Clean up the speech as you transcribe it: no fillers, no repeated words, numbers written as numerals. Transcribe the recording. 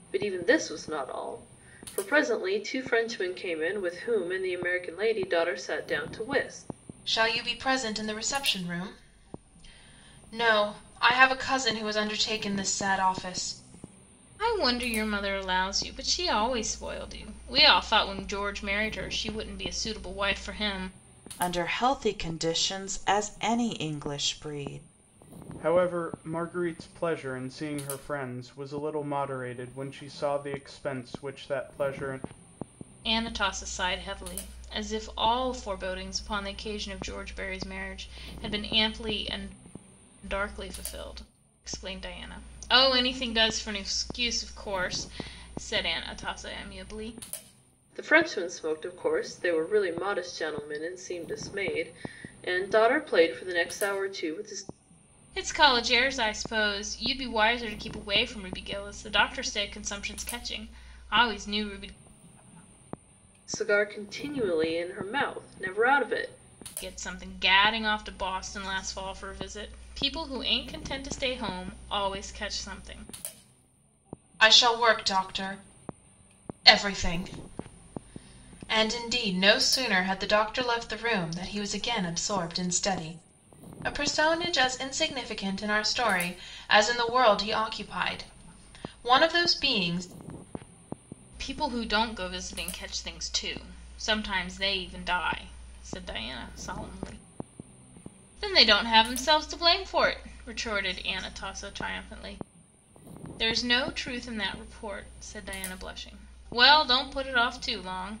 But even this was not all, for presently 2 Frenchmen came in, with whom and the American lady daughter sat down to whist. "Shall you be present in the reception room?" "No, I have a cousin who has undertaken this sad office." "I wonder your mother allows you, but she always spoiled you. We all thought when George married her she wouldn't be a suitable wife for him." "Under healthy conditions, as any English breed." However, Marguerite's pleasure in seeing her friends was a little moderated when she saw the expense which that pleasure... Anatassa sighed heavily, as if all forebodings upon the occasion of George Barry's marriage had been amply and darkly fulfilled. Exclaimed Diana. "Oh, anything does for an excuse, of course," said Aunt Atossa amiably. The Frenchmen smoked, of course. They were really modest gentlemen and seemed dismayed, and daughter played for the next hour or two with his... "It's college airs, I suppose. You'd be wiser to keep away from Ruby Gillis. The doctors say consumption's catching. I always knew Ruby..." Cigar continually in her mouth, never out of it. "Get something gadding off to Boston last fall for a visit. People who ain't content to stay home always catch something." "I shall work, Doctor. Everything." And indeed, no sooner had the doctor left the room than he was again absorbed in study. A personage as insignificant in our story as in the world he occupied. One of those beings... "People who don't go visiting catch things too. Sometimes they even die," said Diana solemnly. "Then they don't have themselves to blame for it," retorted Aunt Atossa triumphantly. "There's no truth in that report," said Diana, blushing. "Well, don't put it off too long."